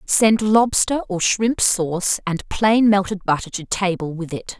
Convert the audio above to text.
Send lobster or shrimp sauce and plain melted butter to table with it.